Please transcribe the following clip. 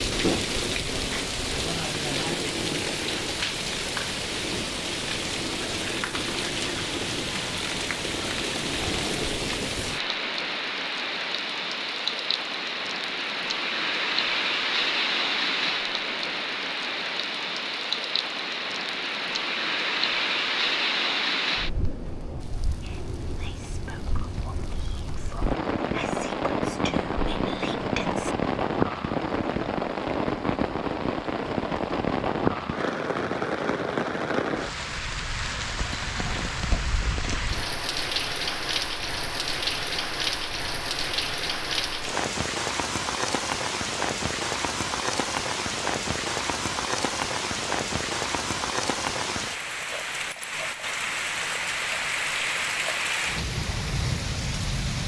(no speech)